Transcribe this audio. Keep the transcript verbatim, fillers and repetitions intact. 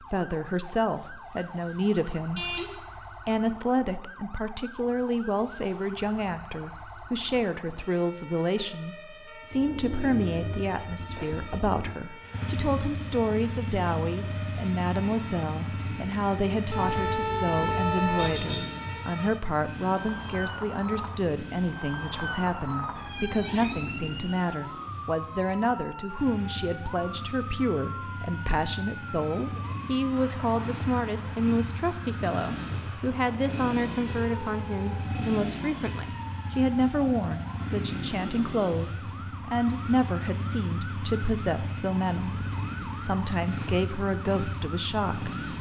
Feather herself had no need of him. An athletic and particularly well-favored young actor, who shared her thrills of elation, seemed to permeate the atmosphere about her. He told him stories of Dowie and Mademoiselle, and how they had taught her to sew and embroider. On her part, Robin scarcely understood anything which was happening, because nothing seemed to matter. Was there another to whom she had pledged her pure and passionate soul? He who was called the smartest and most trusty fellow, who had this honor conferred upon him the most frequently. She had never worn such enchanting clothes, and never had seemed to possess so many. This sometimes gave her a ghost of a shock.